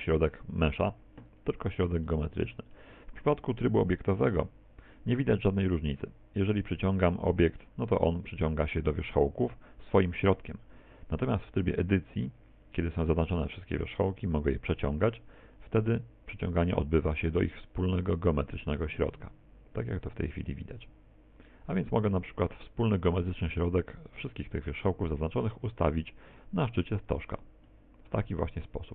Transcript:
środek mesza, tylko środek geometryczny. W przypadku trybu obiektowego nie widać żadnej różnicy. Jeżeli przyciągam obiekt, no to on przyciąga się do wierzchołków swoim środkiem. Natomiast w trybie edycji, kiedy są zaznaczone wszystkie wierzchołki, mogę je przeciągać, wtedy przeciąganie odbywa się do ich wspólnego geometrycznego środka. Tak jak to w tej chwili widać. A więc mogę na przykład wspólny geometryczny środek wszystkich tych wierzchołków zaznaczonych ustawić na szczycie stożka. W taki właśnie sposób.